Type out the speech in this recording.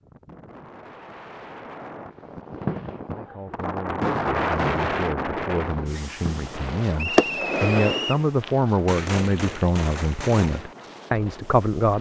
Before the new machinery came in, and yet some of the former workmen may be thrown out of employment. Changed to Covent Garden.